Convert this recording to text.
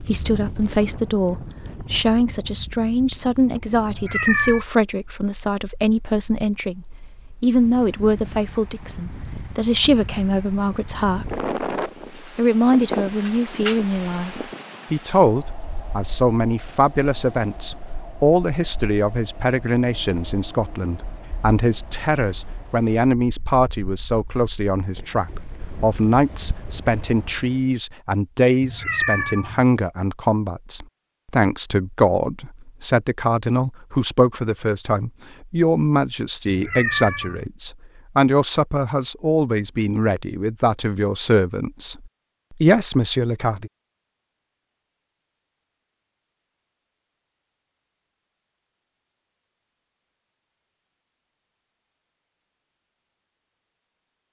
He stood up and faced the door, showing such a strange, sudden anxiety to conceal Frederick from the sight of any person entering, even though it were the faithful Dixon, that a shiver came over Margaret's heart. It reminded her of a new fear in their lives. He told, as so many fabulous events, all the history of his peregrinations in Scotland, and his terrors when the enemy's party was so closely on his track, of nights spent in trees and days spent in hunger and combats. "Thanks to God," said the Cardinal, who spoke for the first time, "Your Majesty exaggerates, and your supper has always been ready with that of your servants." "Yes, Monsieur le Cardinal."